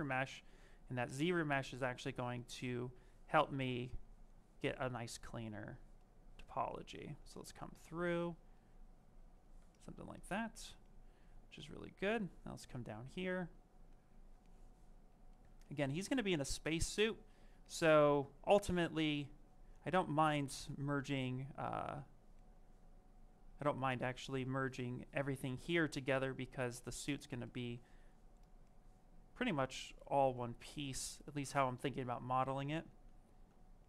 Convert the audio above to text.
mesh, and that ZRoo mesh is actually going to help me get a nice cleaner topology. So let's come through, something like that, which is really good. Now let's come down here. Again, he's going to be in a spacesuit, so ultimately I don't mind merging I don't mind actually merging everything here together, because the suit's going to be pretty much all one piece, at least how I'm thinking about modeling it.